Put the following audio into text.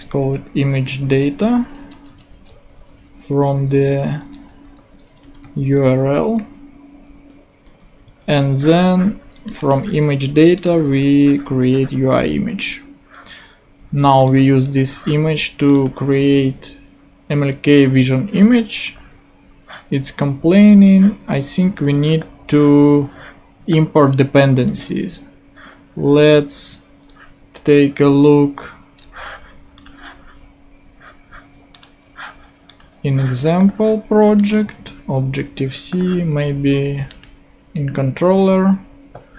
call it image data from the URL, and then from image data we create UI image. Now we use this image to create MLK vision image. It's complaining. I think we need to import dependencies. Let's take a look in example project, Objective-C, maybe in controller.